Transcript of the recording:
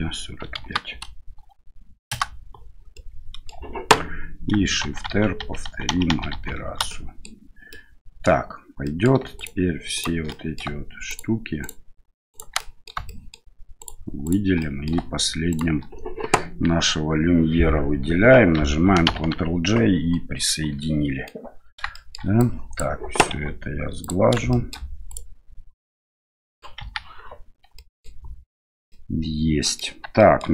45. И Shift-R повторим операцию. Так, пойдет. Теперь все вот эти вот штуки выделим. И последним нашего люмьера выделяем. Нажимаем Ctrl-J и присоединили. Да? Так, все это я сглажу. Есть. Так.